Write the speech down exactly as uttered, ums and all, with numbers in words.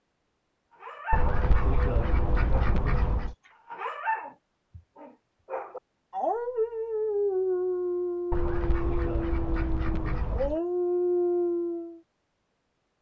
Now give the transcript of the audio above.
(no speech)